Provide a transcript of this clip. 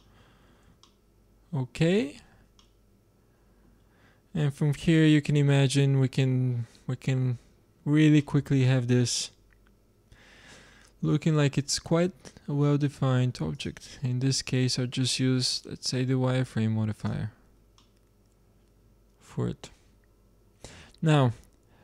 Okay. And from here you can imagine we can really quickly have this looking like it's quite a well-defined object. In this case I'll just use, let's say, the wireframe modifier for it. Now